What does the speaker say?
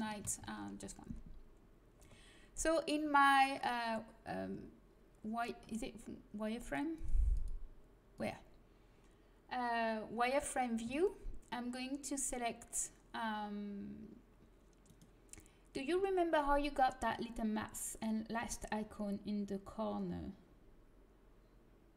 nights, just one. So in my wireframe? Where? Wireframe view, I'm going to select, do you remember how you got that little mouse and last icon in the corner?